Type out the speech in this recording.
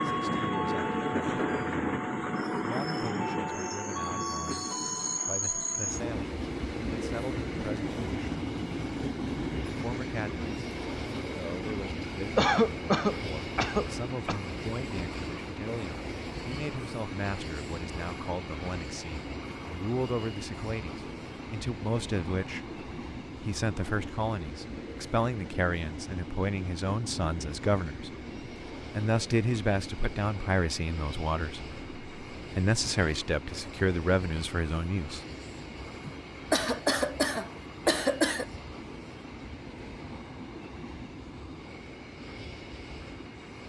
60 years after the crash, modern pollutions were driven out of Mars by the Thessalians and settled in the present position. Former cadmians, though there was before, some of whom joined the expedition in Ilium, he made himself master of what is now called the Hellenic Sea, and ruled over the Cyclades, into most of which he sent the first colonies, expelling the Carians and appointing his own sons as governors, and thus did his best to put down piracy in those waters, a necessary step to secure the revenues for his own use.